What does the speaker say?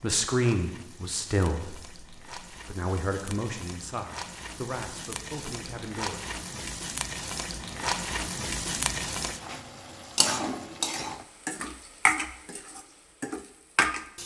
The screen was still, but now we heard a commotion inside, the rasp of opening cabin doors.